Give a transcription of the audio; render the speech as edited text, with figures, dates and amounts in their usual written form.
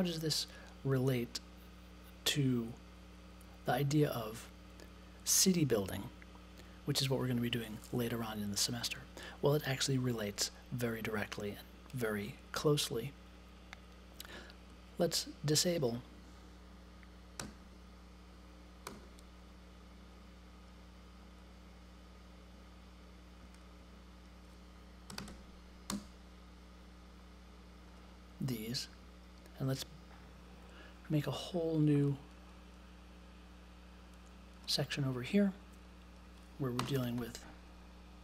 does this relate to the idea of city building, which is what we're going to be doing later on in the semester? Well, it actually relates very directly and very closely. Let's disable these, and let's make a whole new section over here where we're dealing with